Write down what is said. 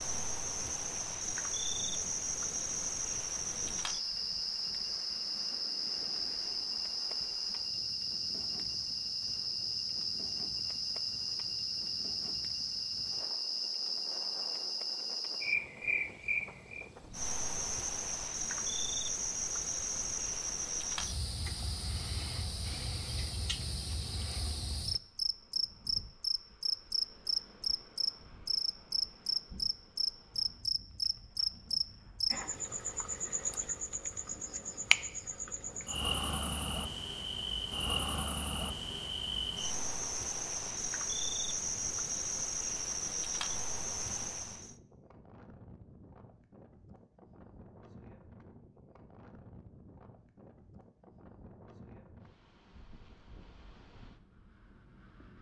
(no speech)